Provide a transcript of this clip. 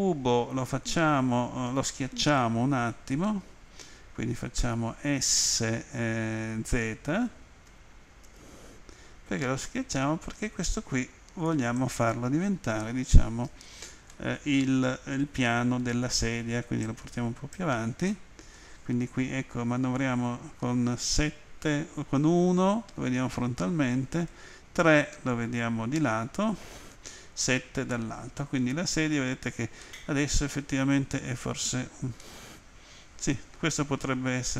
cubo lo schiacciamo un attimo, quindi facciamo SZ, perché lo schiacciamo? Perché questo qui vogliamo farlo diventare, diciamo, il piano della sedia, quindi lo portiamo un po' più avanti. Quindi qui, ecco, manovriamo con 7, con 1 lo vediamo frontalmente, 3 lo vediamo di lato, 7 dall'alto. Quindi la sedia, vedete che adesso effettivamente è forse sì, questo potrebbe essere